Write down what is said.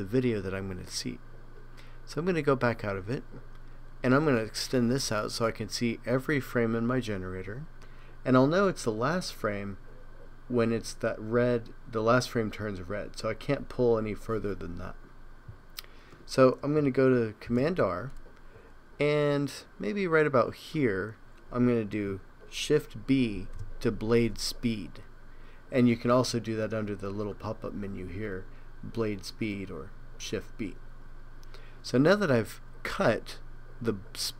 the video that I'm going to see. So I'm going to go back out of it, and I'm going to extend this out so I can see every frame in my generator, and I'll know it's the last frame when it's that red, the last frame turns red, so I can't pull any further than that. So I'm going to go to Command R, and maybe right about here I'm going to do Shift B to blade speed, and you can also do that under the little pop-up menu here, blade speed or Shift B. So now that I've cut the